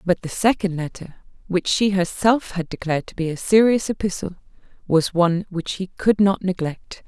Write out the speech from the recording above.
But the second letter, which she herself had declared to be a serious epistle, was one which he could not neglect.